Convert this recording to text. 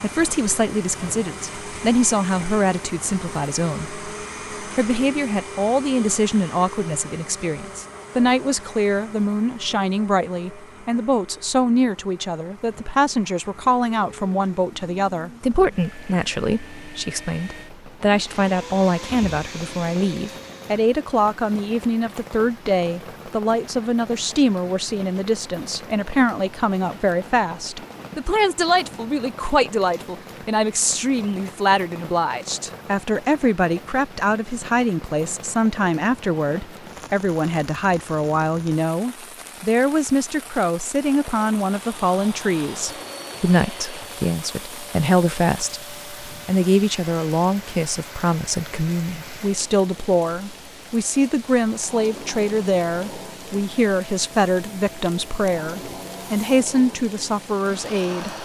At first he was slightly disconcerted. Then he saw how her attitude simplified his own. Her behavior had all the indecision and awkwardness of inexperience. The night was clear, the moon shining brightly, and the boats so near to each other that the passengers were calling out from one boat to the other. It's important, naturally, she explained, that I should find out all I can about her before I leave. At 8 o'clock on the evening of the third day, the lights of another steamer were seen in the distance, and apparently coming up very fast. The plan's delightful, really quite delightful, and I'm extremely flattered and obliged. After everybody crept out of his hiding place sometime afterward, everyone had to hide for a while, you know, there was Mr. Crow sitting upon one of the fallen trees. "Good night," he answered, and held her fast, and they gave each other a long kiss of promise and communion. We still deplore. We see the grim slave trader there. We hear his fettered victim's prayer, and hasten to the sufferer's aid.